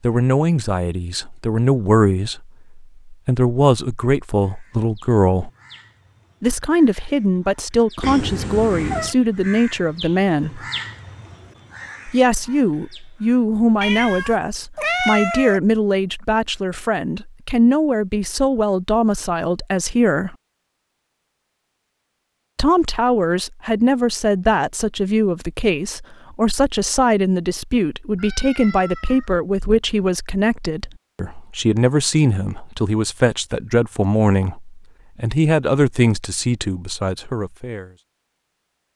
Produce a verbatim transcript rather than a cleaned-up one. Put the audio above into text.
There were no anxieties, there were no worries, and there was a grateful little girl. This kind of hidden but still conscious glory suited the nature of the man. Yes, you, you whom I now address, my dear middle-aged bachelor friend, can nowhere be so well domiciled as here. Tom Towers had never said that such a view of the case, or such a side in the dispute, would be taken by the paper with which he was connected. She had never seen him till he was fetched that dreadful morning, and he had other things to see to besides her affairs.